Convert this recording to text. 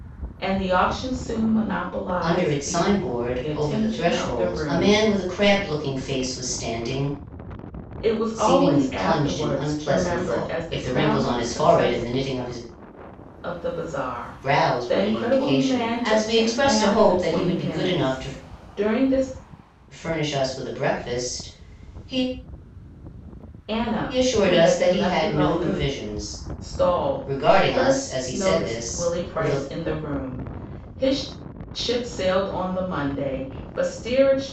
and the auction soon monopolized. Under its signboard, over the threshold, a man with a crabbed-looking face was standing. It was always afterwards remembered as if the wrinkles on his forehead and the knitting of the bazaar brows were an indication, as we expressed a hope that he would be good enough to furnish us with a breakfast. He assured us that he had no provisions. Regarding us, as he said this, Willie Price in the room. His ship sailed on the Monday, but steerage